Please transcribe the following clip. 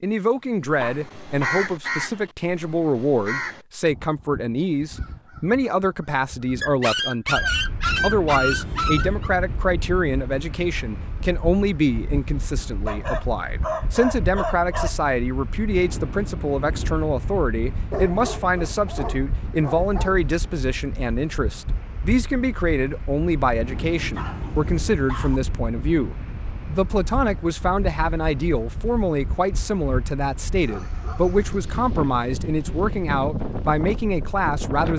In evoking dread and hope of specific tangible reward, say comfort and ease, many other capacities are left untouched. Otherwise, a democratic criterion of education can only be inconsistently applied. Since a democratic society repudiates the principle of external authority, it must find a substitute in voluntary disposition and interest. These can be created only by education, or considered from this point of view. The Platonic was found to have an ideal formally quite similar to that stated, but which was compromised in its working out by making a class rather